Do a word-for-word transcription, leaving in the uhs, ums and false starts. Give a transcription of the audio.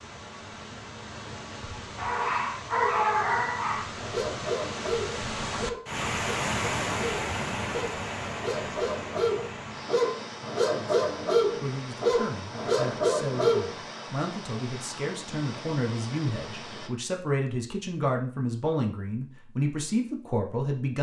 My Uncle Toby had scarce turned the corner of his yew hedge, which separated his kitchen garden from his bowling green, when he perceived the corporal had begun